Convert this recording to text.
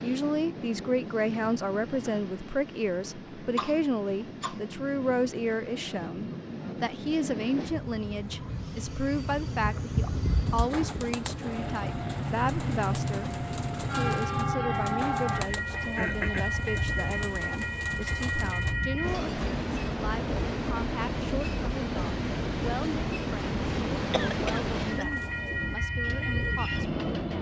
Usually, these Greek Greyhounds are represented with prick ears, but occasionally the true rose ear is shown. That he is of ancient lineage is proved by the fact that he always breeds true to type. Bab Kabouster, who is considered by many bridge-leggers to have been the best bitch that ever ran, was 2 pounds. General appearance, lively, compact, short-footed dog, well-knit frame, with well-built belly, muscular and with hawk's feet.